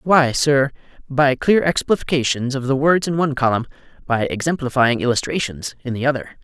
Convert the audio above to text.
Why, sir, by clear explications of the words in one column, by exemplifying illustrations in the other.